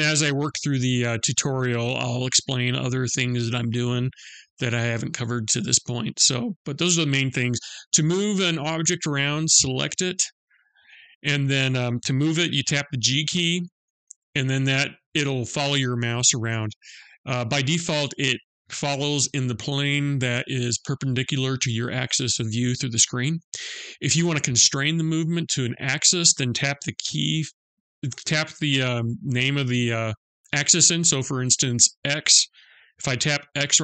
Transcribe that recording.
As I work through the tutorial, I'll explain other things that I'm doing that I haven't covered to this point. So, but those are the main things. To move an object around, select it. And then to move it, you tap the G key, and then it'll follow your mouse around. By default, it follows in the plane that is perpendicular to your axis of view through the screen. If you want to constrain the movement to an axis, then tap the name of the axis in. So for instance, X. If I tap X